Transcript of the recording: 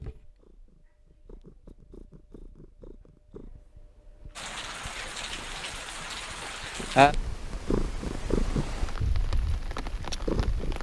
(no speech)